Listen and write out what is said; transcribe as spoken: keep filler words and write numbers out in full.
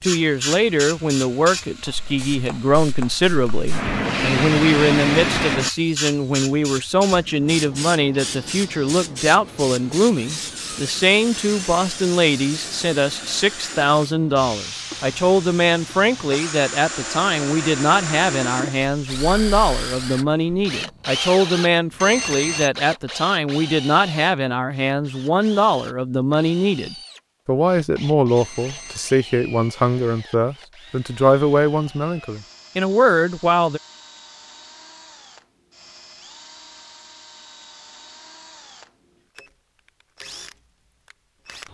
Two years later, when the work at Tuskegee had grown considerably, and when we were in the midst of a season when we were so much in need of money that the future looked doubtful and gloomy, the same two Boston ladies sent us six thousand dollars. I told the man frankly that at the time we did not have in our hands one dollar of the money needed. I told the man frankly that at the time we did not have in our hands one dollar of the money needed. For why is it more lawful to satiate one's hunger and thirst than to drive away one's melancholy? In a word, while the